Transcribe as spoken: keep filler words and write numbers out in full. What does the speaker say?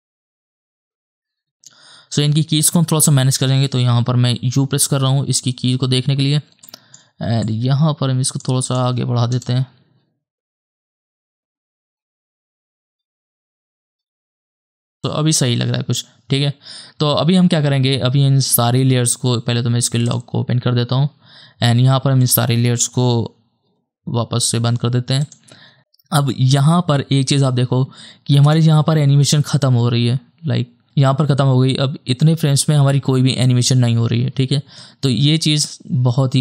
सो so, इनकी keys को थोड़ा सा मैनेज करेंगे। तो यहाँ पर मैं यू प्रेस कर रहा हूँ इसकी की को देखने के लिए, एंड यहाँ पर हम इसको थोड़ा सा आगे बढ़ा देते हैं। तो अभी सही लग रहा है कुछ, ठीक है। तो अभी हम क्या करेंगे, अभी इन सारी लेयर्स को, पहले तो मैं इसके लॉग को ओपन कर देता हूँ, एंड यहाँ पर हम इन सारी लेयर्स को वापस से बंद कर देते हैं। अब यहाँ पर एक चीज़ आप देखो कि हमारी यहाँ पर एनिमेशन ख़त्म हो रही है, लाइक यहाँ पर ख़त्म हो गई। अब इतने फ्रेम्स में हमारी कोई भी एनिमेशन नहीं हो रही है, ठीक है। तो ये चीज़ बहुत ही